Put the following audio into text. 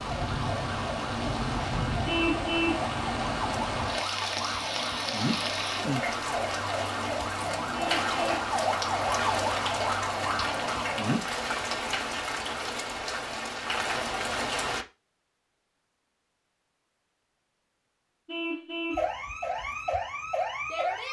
(no speech)